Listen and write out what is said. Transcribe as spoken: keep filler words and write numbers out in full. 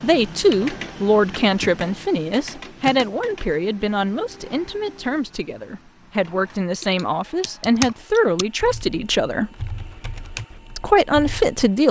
They two, Lord Cantrip and Phineas, had at one period been on most intimate terms together, had worked in the same office, and had thoroughly trusted each other. Quite unfit to deal